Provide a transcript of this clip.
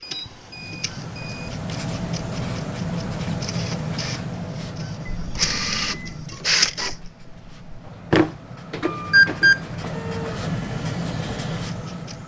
(no speech)